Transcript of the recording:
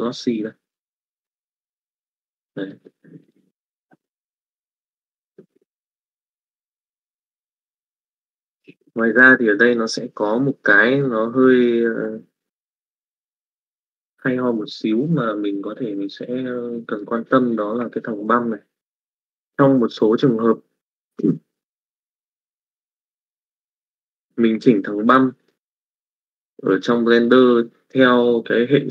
Glossy đó. Đấy. Ngoài ra thì ở đây nó sẽ có một cái nó hơi hay ho một xíu mà mình có thể mình sẽ cần quan tâm, đó là cái thằng băm này. Trong một số trường hợp mình chỉnh thằng băm ở trong Blender theo cái hệ